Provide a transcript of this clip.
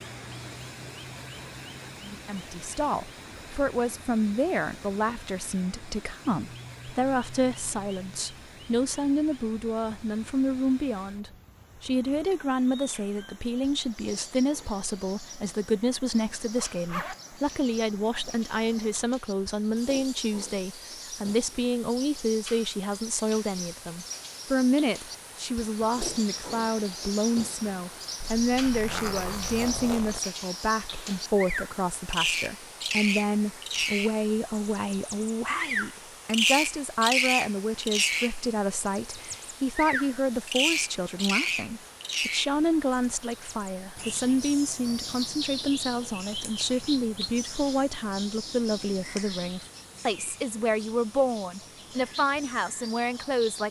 The empty stall, for it was from there the laughter seemed to come. Thereafter, silence. No sound in the boudoir, none from the room beyond. She had heard her grandmother say that the peeling should be as thin as possible, as the goodness was next to the skin. Luckily, I'd washed and ironed her summer clothes on Monday and Tuesday, and this being only Thursday, she hasn't soiled any of them. For a minute, she was lost in the cloud of blown snow, and then there she was, dancing in the circle back and forth across the pasture. And then, away, away, away. And just as Ivra and the witches drifted out of sight, he thought he heard the forest children laughing. It shone and glanced like fire. The sunbeams seemed to concentrate themselves on it, and certainly the beautiful white hand looked the lovelier for the ring. Place is where you were born, in a fine house and wearing clothes like